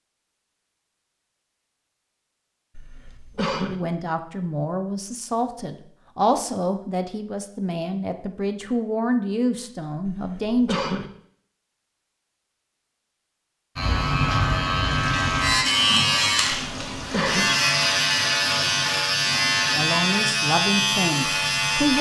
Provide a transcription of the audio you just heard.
When Dr. Moore was assaulted. Also, that he was the man at the bridge who warned you, Stone, of danger. Maloney's loving friend,